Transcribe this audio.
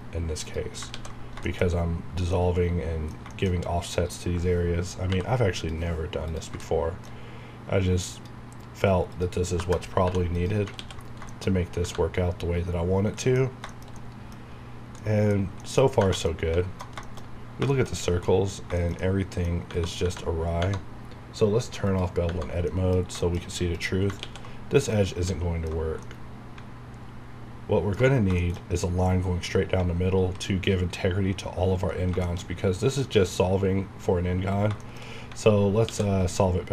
in this case, because I'm dissolving and giving offsets to these areas. I mean, I've actually never done this before. I just felt that this is what's probably needed to make this work out the way that I want it to. And so far so good. We look at the circles and everything is just awry. So let's turn off bevel in edit mode so we can see the truth. This edge isn't going to work. What we're going to need is a line going straight down the middle to give integrity to all of our n-gons, because this is just solving for an n-gon. So let's solve it better.